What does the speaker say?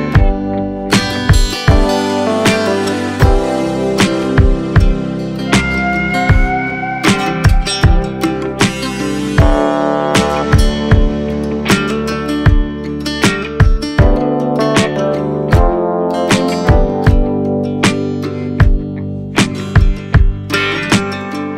(no speech)